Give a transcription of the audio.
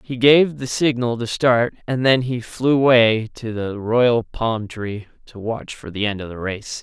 He gave the signal to start, and then he flew away to the royal palm tree to watch for the end of the race.